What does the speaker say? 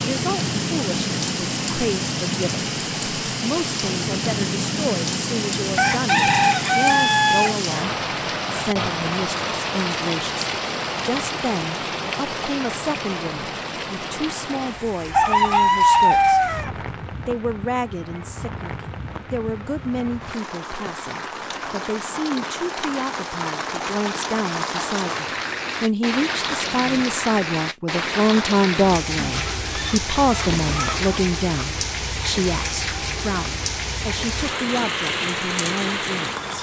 There's all foolishness with praise forgiven. Most things are better destroyed as soon as you're done with. Yes, go along, assented her mistress ungraciously. Just then up came a second woman with 2 small boys hanging at her skirts. They were ragged and sick-looking. There were a good many people passing, but they seemed too preoccupied to glance down at the sidewalk. When he reached the spot in the sidewalk where the Flanton dog lay, he paused a moment, looking down. She asked, frowning, as she took the object into her own hands.